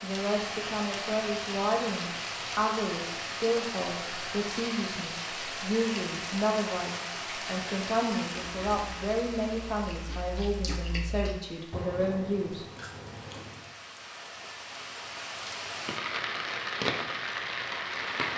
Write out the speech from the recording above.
The rest become a service widening, ugly, skillful, gratuitousness, usury, and other vices, and contaminate and corrupt very many families by holding them in servitude for their own use.